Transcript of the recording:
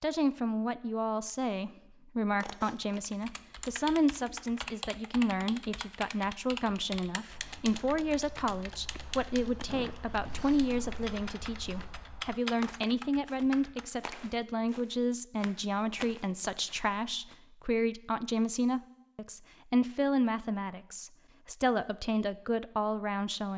Judging from what you all say, remarked Aunt Jamesina, the sum in substance is that you can learn, if you've got natural gumption enough, in 4 years at college, what it would take about 20 years of living to teach you. Have you learned anything at Redmond except dead languages and geometry and such trash? Queried Aunt Jamesina. And Phil in mathematics. Stella obtained a good all-round showing.